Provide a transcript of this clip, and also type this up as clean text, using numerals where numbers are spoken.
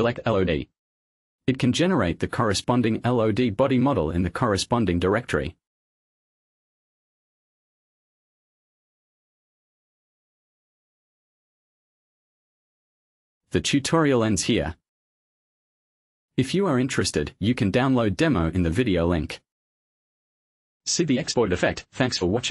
select LOD. It can generate the corresponding LOD body model in the corresponding directory. The tutorial ends here. If you are interested, you can download demo in the video link. See the export effect. Thanks for watching.